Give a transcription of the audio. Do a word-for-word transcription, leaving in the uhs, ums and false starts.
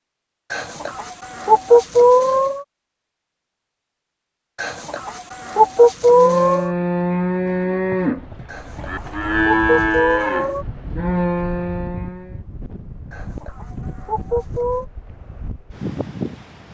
(no speech)